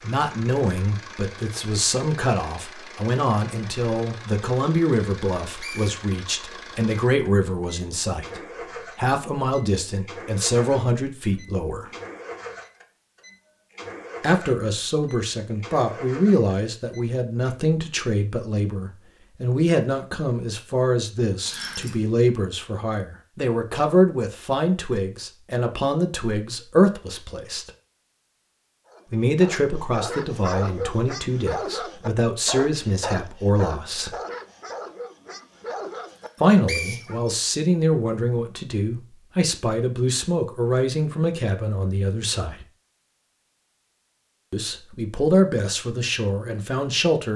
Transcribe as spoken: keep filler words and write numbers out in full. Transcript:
Not knowing, but this was some cutoff, I went on until the Columbia River bluff was reached and the Great River was in sight, half a mile distant and several hundred feet lower. After a sober second thought, we realized that we had nothing to trade but labor, and we had not come as far as this to be laborers for hire. They were covered with fine twigs, and upon the twigs earth was placed. We made the trip across the divide in twenty-two days, without serious mishap or loss. Finally, while sitting there wondering what to do, I spied a blue smoke arising from a cabin on the other side. We pulled our best for the shore and found shelter